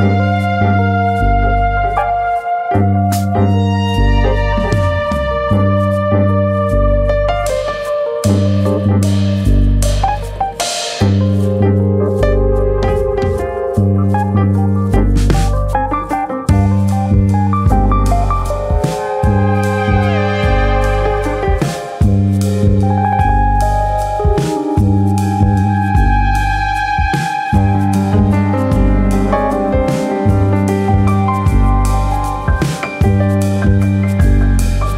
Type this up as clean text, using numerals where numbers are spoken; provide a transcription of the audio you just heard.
(no speech)